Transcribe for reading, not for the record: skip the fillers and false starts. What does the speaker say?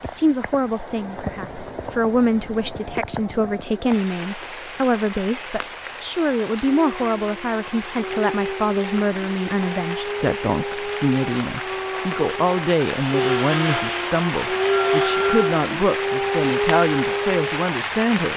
It seems a horrible thing, perhaps, for a woman to wish detection to overtake any man, however base, but surely it would be more horrible if I were content to let my father's murder remain unavenged. That donk, Signorina. He go all day and never one he'd stumble, which she could not brook with them Italians that failed to understand her.